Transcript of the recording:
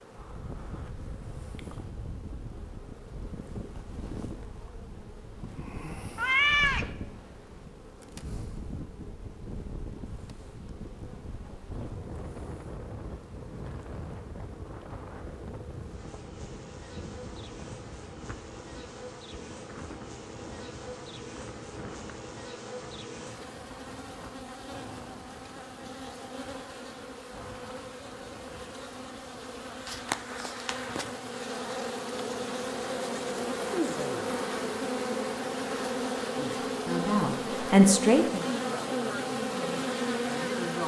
And straight.